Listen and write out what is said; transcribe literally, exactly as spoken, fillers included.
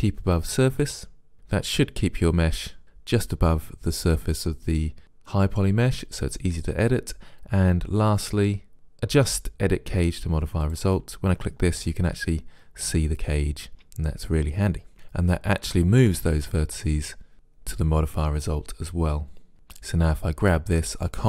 deep above surface. That should keep your mesh just above the surface of the high poly mesh, so it's easy to edit. And lastly, adjust edit cage to modify results. When I click this, you can actually see the cage, and that's really handy. And that actually moves those vertices to the modify result as well. So now if I grab this, I can't